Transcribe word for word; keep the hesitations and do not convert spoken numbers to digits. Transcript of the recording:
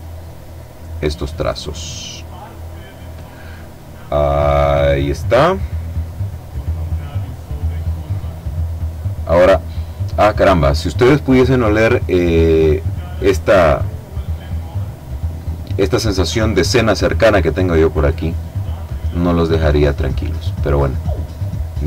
estos trazos. Ahí está. Ahora, ah caramba, si ustedes pudiesen oler eh, esta esta sensación de cena cercana que tengo yo por aquí, no los dejaría tranquilos, pero bueno.